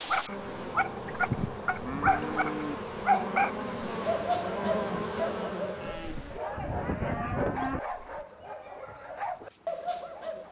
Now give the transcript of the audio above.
(no speech)